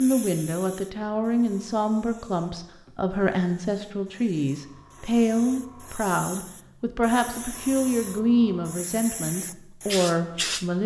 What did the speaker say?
from the window at the towering and somber clumps of her ancestral trees, pale, proud, with perhaps a peculiar gleam of resentment or malignity.